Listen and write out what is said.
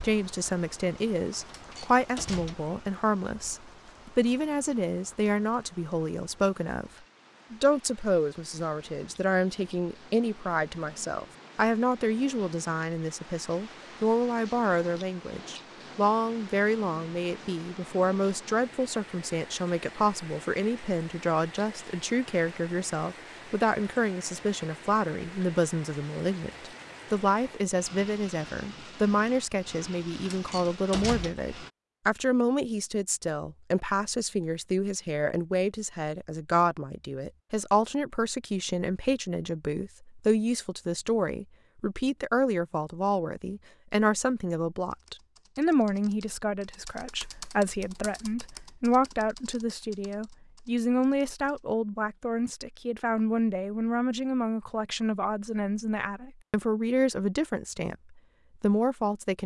James to some extent is, quite estimable and harmless. But even as it is, they are not to be wholly ill spoken of. Don't suppose, Mrs. Armitage, that I am taking any pride to myself. I have not their usual design in this epistle, nor will I borrow their language. Long, very long may it be before a most dreadful circumstance shall make it possible for any pen to draw a just and true character of yourself without incurring the suspicion of flattery in the bosoms of the malignant. The life is as vivid as ever. The minor sketches may be even called a little more vivid. After a moment he stood still, and passed his fingers through his hair and waved his head as a god might do it. His alternate persecution and patronage of Booth, though useful to the story, repeat the earlier fault of Allworthy, and are something of a blot. In the morning he discarded his crutch, as he had threatened, and walked out to the studio, using only a stout old blackthorn stick he had found one day when rummaging among a collection of odds and ends in the attic. And for readers of a different stamp, the more faults they can